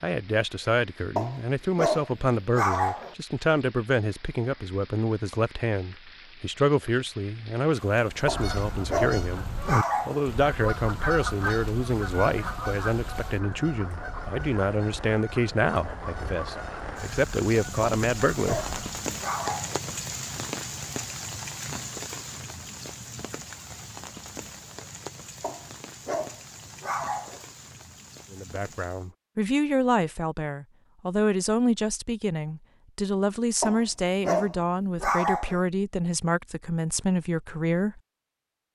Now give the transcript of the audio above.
I had dashed aside the curtain, and I threw myself upon the burglar, just in time to prevent his picking up his weapon with his left hand. He struggled fiercely, and I was glad of Tressman's help in securing him. Although the doctor had come perilously near to losing his life by his unexpected intrusion. I do not understand the case now, I confess, except that we have caught a mad burglar. In the background. Review your life, Albert. Although it is only just beginning, did a lovely summer's day ever dawn with greater purity than has marked the commencement of your career?